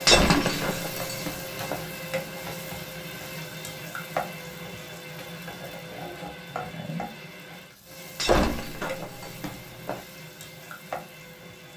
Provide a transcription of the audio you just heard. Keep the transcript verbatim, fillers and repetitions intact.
(no speech)